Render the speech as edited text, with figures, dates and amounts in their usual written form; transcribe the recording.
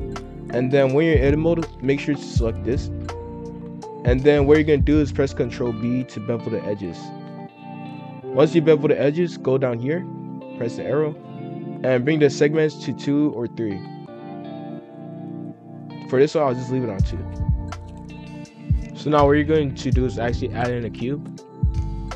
And then when you're in edit mode, make sure to select this. And then what you're going to do is press Ctrl B to bevel the edges. Once you bevel the edges, go down here, press the arrow, and bring the segments to 2 or 3. For this one, I'll just leave it on 2. So now what you're going to do is actually add in a cube.